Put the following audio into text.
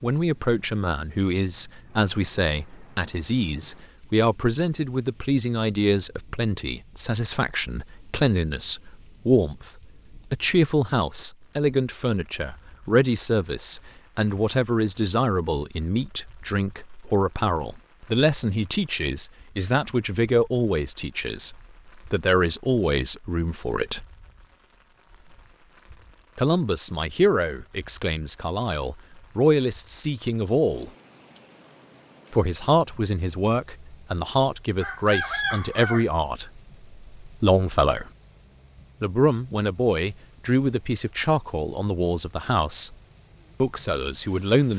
When we approach a man who is, as we say, at his ease, we are presented with the pleasing ideas of plenty, satisfaction, cleanliness, warmth, a cheerful house, elegant furniture, ready service, and whatever is desirable in meat, drink, or apparel. The lesson he teaches is that which vigor always teaches, that there is always room for it. "Columbus, my hero," exclaims Carlyle, "royalist seeking of all. For his heart was in his work, and the heart giveth grace unto every art." Longfellow. Le Brun, when a boy, drew with a piece of charcoal on the walls of the house. Booksellers who would loan them